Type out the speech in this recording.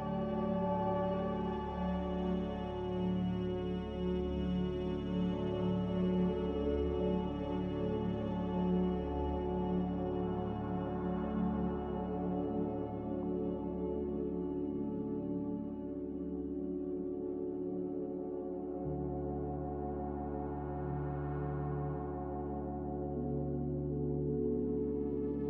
(no speech)